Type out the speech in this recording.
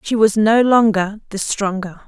She was no longer the stronger.